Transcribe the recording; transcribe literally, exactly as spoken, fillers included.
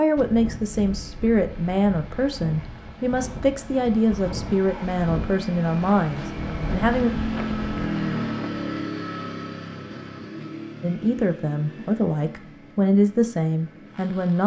acquire what makes the same spirit man or person, we must fix the ideas of spirit, man, or person in our minds, and having in either of them, or the like, when it is the same, and when not,